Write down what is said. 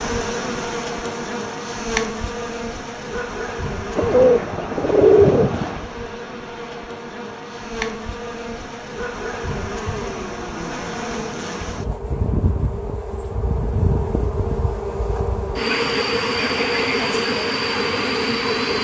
(no speech)